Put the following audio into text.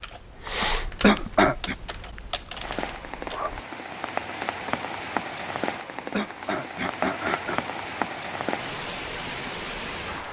(no speech)